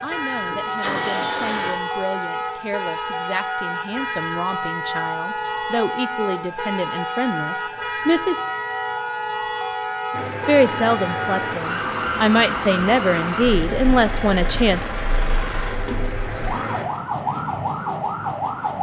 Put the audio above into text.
I know that had I been a sanguine, brilliant, careless, exacting, handsome, romping child, though equally dependent and friendless, Mrs. very seldom slept in. I might say never indeed, unless when a chance